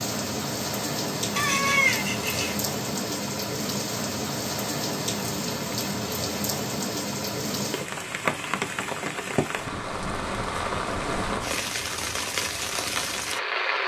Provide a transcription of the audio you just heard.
(no speech)